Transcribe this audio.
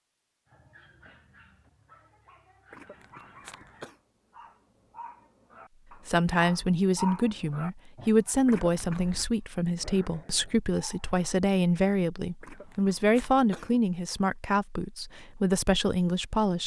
Sometimes, when he was in good humor, he would send the boy something sweet from his table, scrupulously twice a day invariably, and was very fond of cleaning his smart calf boots with a special English polish